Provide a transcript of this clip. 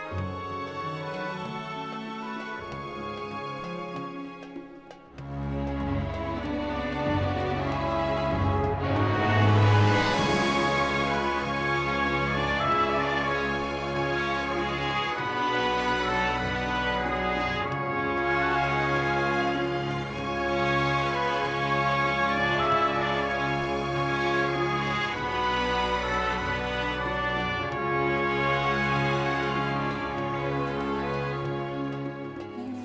(no speech)